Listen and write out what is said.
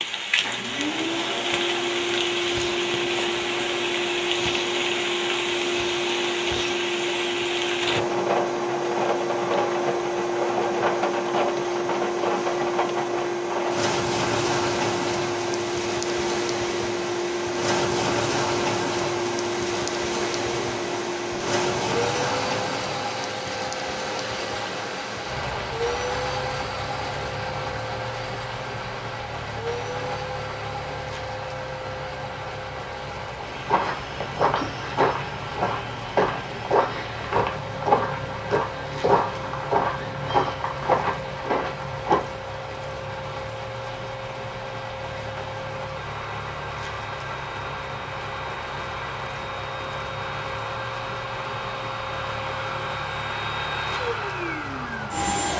(no speech)